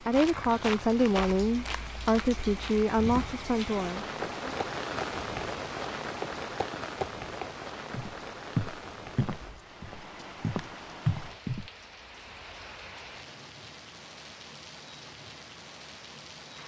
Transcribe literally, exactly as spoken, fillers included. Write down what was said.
At eight o'clock on Sunday morning, Arthur Petrie unlocked his front door.